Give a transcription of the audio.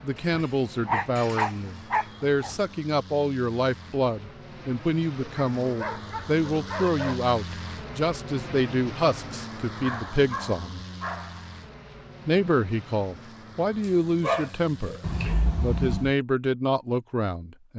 The cannibals are devouring you. They are sucking up all your lifeblood, and when you become old, they will throw you out, just as they do husks to feed the pigs on. "Neighbor," he called, "why do you lose your temper?" But his neighbor did not look round.